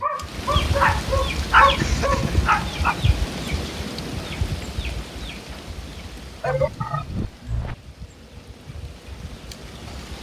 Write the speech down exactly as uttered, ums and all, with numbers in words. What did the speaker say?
(no speech)